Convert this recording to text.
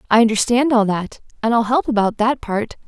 I understand all that, and I'll help about that part.